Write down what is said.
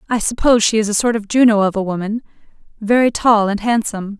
I suppose she is a sort of Juno of a woman, very tall and handsome,